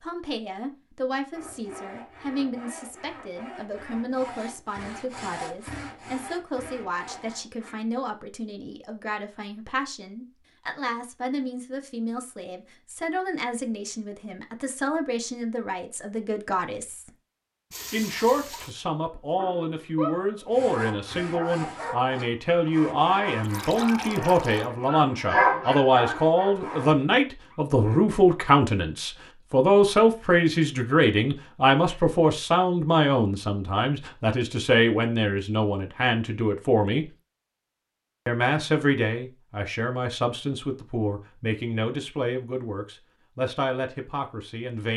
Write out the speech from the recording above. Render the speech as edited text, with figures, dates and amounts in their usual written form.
Pompeia, the wife of Caesar, having been suspected of a criminal correspondence with Claudius, and so closely watched that she could find no opportunity of gratifying her passion, at last, by the means of a female slave, settled an assignation with him at the celebration of the rites of the good goddess. In short, to sum up all in a few words, or in a single one, I may tell you I am Don Quixote of La Mancha, otherwise called the Knight of the Rueful Countenance. For though self-praise is degrading, I must perforce sound my own sometimes, that is to say, when there is no one at hand to do it for me. I hear Mass every day, I share my substance with the poor, making no display of good works, lest I let hypocrisy and vain